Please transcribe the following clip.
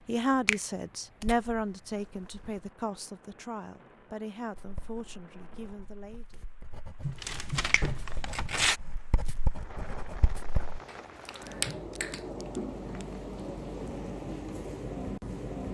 He had, he said, never undertaken to pay the cost of the trial, but he had unfortunately given the lady.